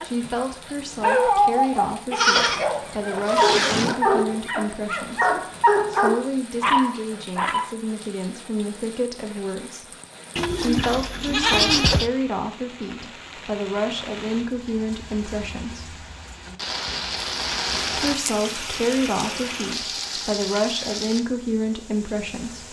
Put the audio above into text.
She felt herself carried off her feet by the rush of uncoherent impressions, slowly disengaging its significance from the thicket of words. She felt herself carried off her feet by the rush of incoherent impressions. Herself carried off her feet by the rush of incoherent impressions.